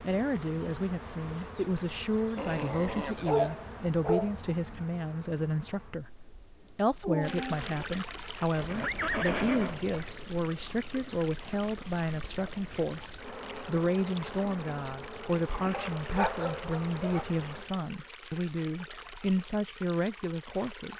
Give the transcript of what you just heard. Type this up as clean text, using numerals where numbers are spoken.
At Eridu, as we have seen, it was assured by devotion to Ea and obedience to his commands as an instructor. Elsewhere it might happen, however, that Ea's gifts were restricted or withheld by an obstructing force, the raging storm god, or the parching, pestilence-bringing deity of the sun. We do, in such irregular courses,